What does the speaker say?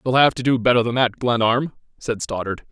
"You'll have to do better than that, Glenarm," said Stoddard.